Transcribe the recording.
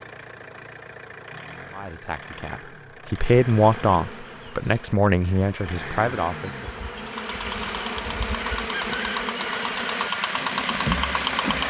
By the taxicab. He paid and walked off, but next morning he entered his private office.